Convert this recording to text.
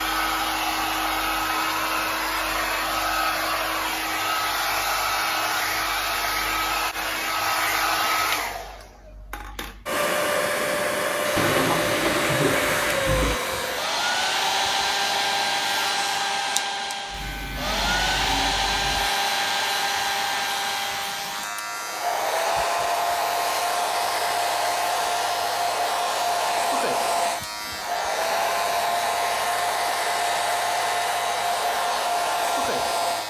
Okay.